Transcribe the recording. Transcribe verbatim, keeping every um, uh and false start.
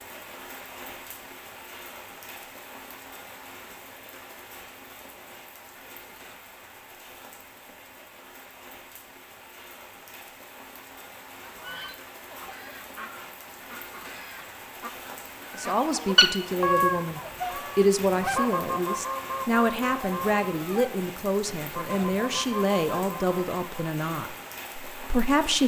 Always be particular with a woman. It is what I feel, at least. Now it happened, Raggedy lit in the clothes hamper, and there she lay, all doubled up in a knot. Perhaps she